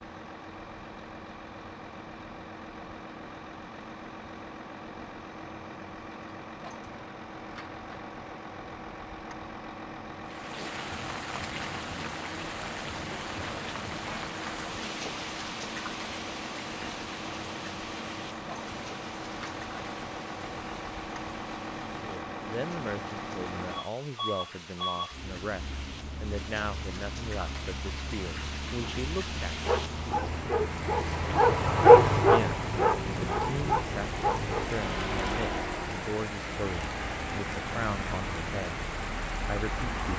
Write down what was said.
Then the merchant told him that all his wealth had been lost in a wreck, and that now he had nothing left but this spear, which he looked at again, and soon sat down his friend in their midst, and bore his clothing, with the crown on his head. "I repeat to you,"